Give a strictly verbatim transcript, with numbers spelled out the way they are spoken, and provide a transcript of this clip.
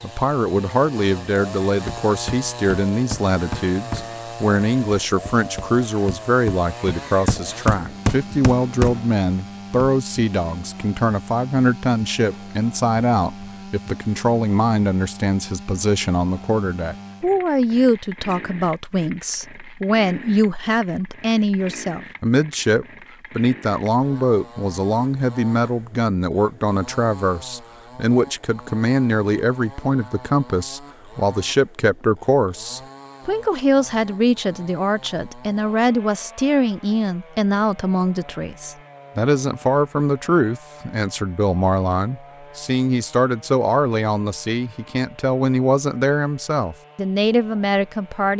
A pirate would hardly have dared to lay the course he steered in these latitudes, where an English or French cruiser was very likely to cross his track. Fifty well-drilled men, thorough sea dogs, can turn a five hundred ton ship inside out if the controlling mind understands his position on the quarterdeck. Who are you to talk about wings, when you haven't any yourself? Amidship, beneath that long boat, was a long heavy metalled gun that worked on a traverse, and which could command nearly every point of the compass, while the ship kept her course. Twinkleheels had reached the orchard and already was steering in and out among the trees. "That isn't far from the truth," answered Bill Marline. "Seeing he started so early on the sea, he can't tell when he wasn't there himself." The Native American party